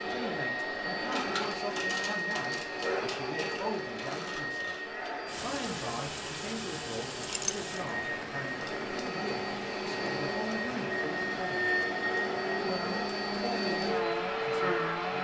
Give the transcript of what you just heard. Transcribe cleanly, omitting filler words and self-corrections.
Teammate, I can't be worse off than I am now. I should live boldly down the passage. By and by, he came to a door which stood ajar, and the whole room full of